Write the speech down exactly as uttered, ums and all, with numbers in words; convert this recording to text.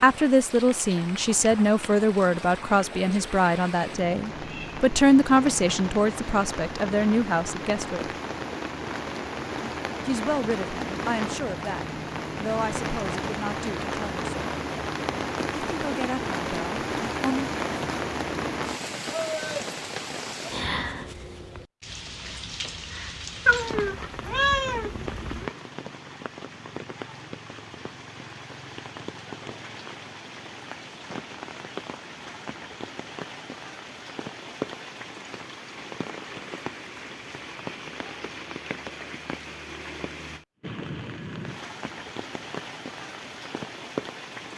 After this little scene, she said no further word about Crosby and his bride on that day, but turned the conversation towards the prospect of their new house at Guestwick. "He's well rid of him, I am sure of that, though I suppose it would not do to tell her so. I think I'll get up now, Belle. Only...